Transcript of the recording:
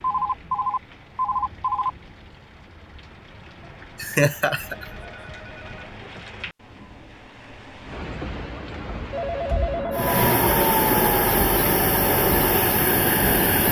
(no speech)